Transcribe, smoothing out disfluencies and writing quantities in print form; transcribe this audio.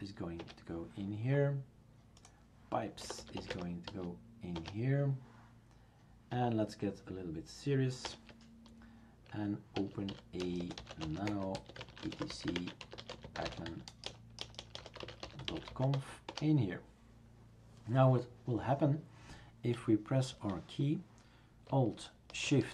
is going to go in here, pipes is going to go in here, and let's get a little bit serious and open a nano etc pacman.conf in here. Now what will happen if we press our key Alt Shift